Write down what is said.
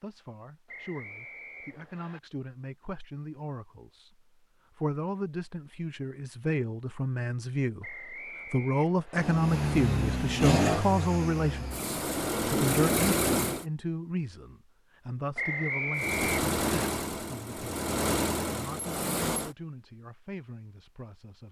Thus far, surely, the economic student may question the oracles. For though the distant future is veiled from man's view, the role of economic theory is to show causal relations, to convert instinct into reason, and thus to give a language of the opportunity are favoring this process of